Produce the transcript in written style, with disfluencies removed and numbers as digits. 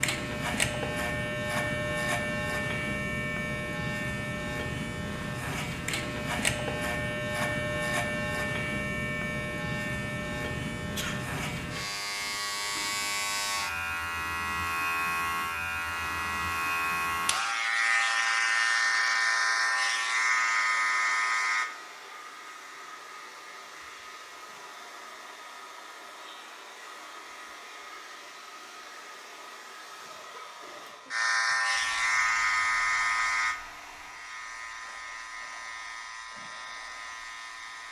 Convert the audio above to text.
(no speech)